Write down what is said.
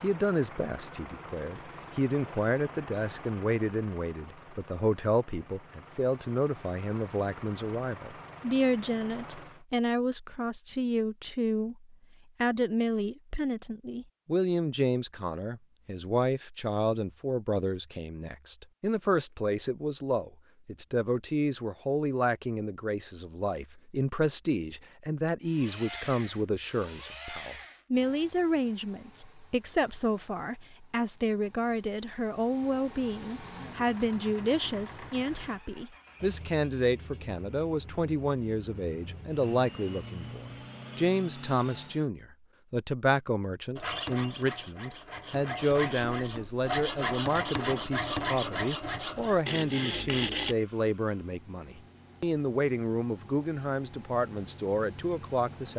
He had done his best, he declared. He had inquired at the desk and waited, but the hotel people had failed to notify him of Lackman's arrival. "Dear Janet, and I was cross to you, too," added Milly penitently. William James Connor, his wife, child, and 4 brothers came next. In the first place, it was low. Its devotees were wholly lacking in the graces of life, in prestige, and that ease which comes with assurance of power. Milly's arrangements, except so far as they regarded her own well-being, had been judicious and happy. This candidate for Canada was 21 years of age and a likely-looking boy. James Thomas, Jr., the tobacco merchant in Richmond, had Joe down in his ledger as a marketable piece of property or a handy machine to save labor and make money. In the waiting room of Guggenheim's department store at 2 o'clock this